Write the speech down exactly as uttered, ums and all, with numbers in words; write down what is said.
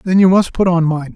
then you must put on mine.